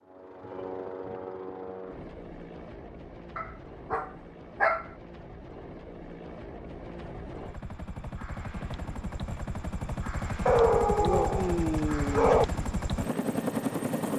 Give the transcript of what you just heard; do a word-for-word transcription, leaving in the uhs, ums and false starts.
(no speech)